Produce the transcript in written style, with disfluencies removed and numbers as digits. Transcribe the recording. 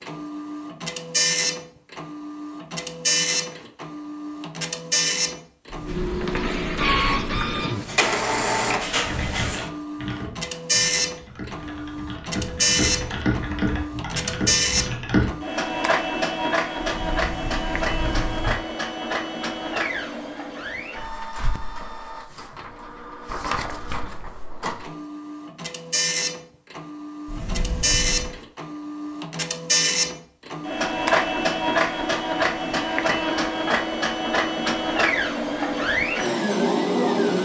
(no speech)